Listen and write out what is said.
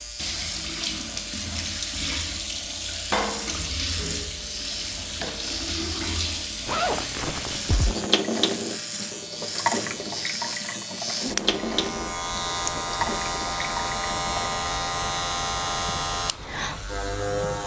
(no speech)